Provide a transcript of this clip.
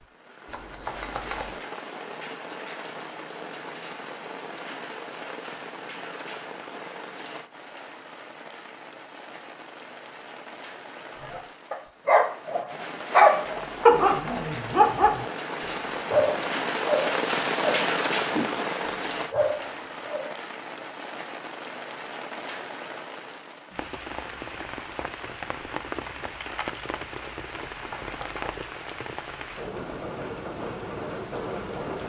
(no speech)